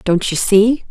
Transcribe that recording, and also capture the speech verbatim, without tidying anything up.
Don't you see?